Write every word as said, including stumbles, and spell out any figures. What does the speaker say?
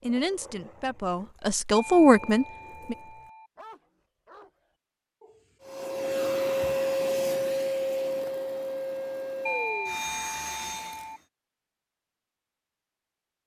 In an instant, Beppo, a skillful workman,